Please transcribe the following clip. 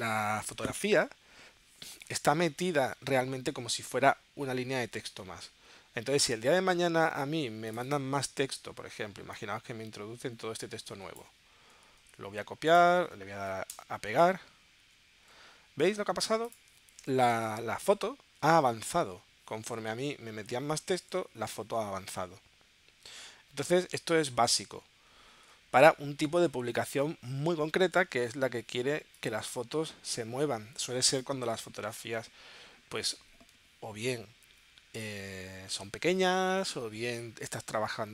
la fotografía está metida realmente como si fuera una línea de texto más. Entonces, si el día de mañana a mí me mandan más texto, por ejemplo, imaginaos que me introducen todo este texto nuevo. Lo voy a copiar, le voy a dar a pegar. ¿Veis lo que ha pasado? La foto ha avanzado. Conforme a mí me metían más texto, la foto ha avanzado. Entonces, esto es básico para un tipo de publicación muy concreta, que es la que quiere que las fotos se muevan. Suele ser cuando las fotografías, pues, o bien son pequeñas, o bien estás trabajando